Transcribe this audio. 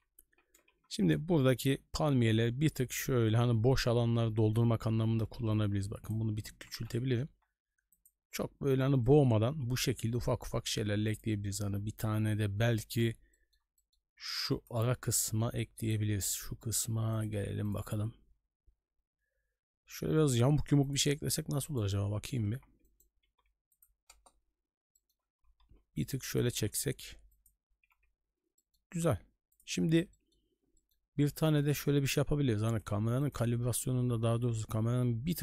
Şimdi buradaki palmiyeleri bir tık şöyle hani boş alanları doldurmak anlamında kullanabiliriz. Bakın bunu bir tık küçültebilirim. Çok böyle hani boğmadan bu şekilde ufak ufak şeylerle ekleyebiliriz. Hani bir tane de belki şu ara kısma ekleyebiliriz. Şu kısma gelelim bakalım. Şöyle biraz yamuk yumuk bir şey eklesek nasıl olur acaba, bakayım bir. Bir tık şöyle çeksek. Güzel. Şimdi bir tane de şöyle bir şey yapabiliriz. Hani kameranın kalibrasyonunda, daha doğrusu kameranın bir tık